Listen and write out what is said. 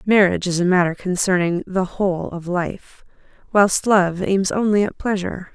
Marriage is a matter concerning the whole of life, whilst love aims only at pleasure.